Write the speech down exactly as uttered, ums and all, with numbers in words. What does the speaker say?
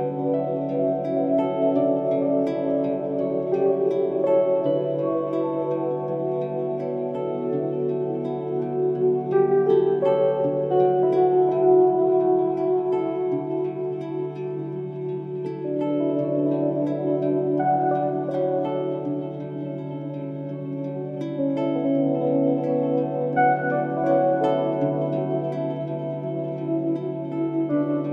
(no speech)